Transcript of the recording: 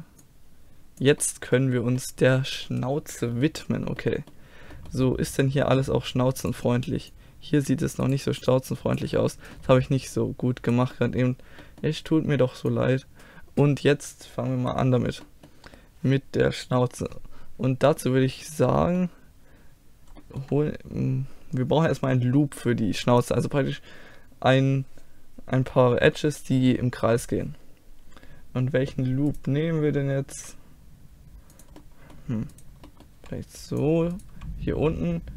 Jetzt können wir uns der Schnauze widmen, okay. So, ist denn hier alles auch schnauzenfreundlich? Hier sieht es noch nicht so schnauzenfreundlich aus. Das habe ich nicht so gut gemacht gerade eben. Es tut mir doch so leid. Und jetzt fangen wir mal an damit. Mit der Schnauze. Und dazu würde ich sagen, wir brauchen erstmal einen Loop für die Schnauze. Also praktisch ein paar Edges, die im Kreis gehen. Und welchen Loop nehmen wir denn jetzt? Vielleicht so. Hier unten